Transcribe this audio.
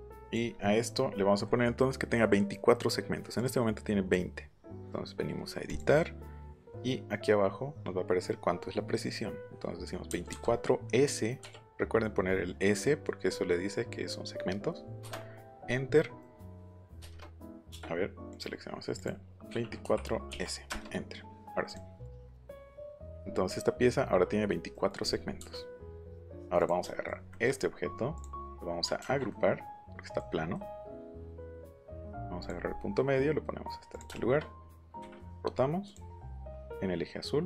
Y a esto le vamos a poner entonces que tenga 24 segmentos. En este momento tiene 20. Entonces venimos a editar. Y aquí abajo nos va a aparecer cuánto es la precisión. Entonces decimos 24S. Recuerden poner el S porque eso le dice que son segmentos. Enter. A ver, seleccionamos este. 24S. Enter. Ahora sí. Entonces esta pieza ahora tiene 24 segmentos. Ahora vamos a agarrar este objeto. Lo vamos a agrupar porque está plano. Vamos a agarrar el punto medio. Lo ponemos hasta este lugar. Rotamos en el eje azul.